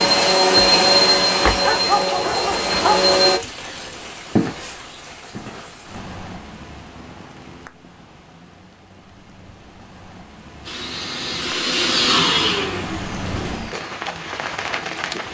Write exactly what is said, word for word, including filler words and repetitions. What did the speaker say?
(no speech)